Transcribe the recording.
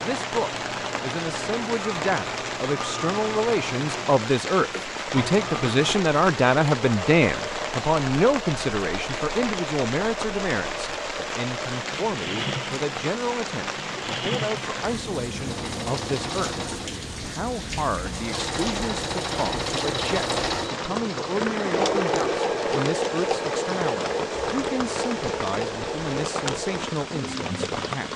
This book is an assemblage of data of external relations of this Earth. We take the position that our data have been damned upon no consideration for individual merits or demerits, but in conformity with a general attempt to hold out for isolation of this Earth. How hard the exclusionists could fall to reject the coming of ordinary open dust in this Earth's externality, we can sympathize with them in this sensational instance of